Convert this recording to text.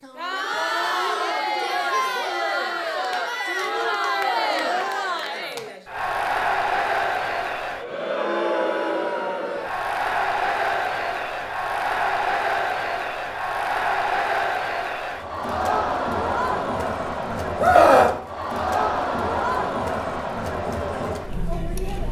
(no speech)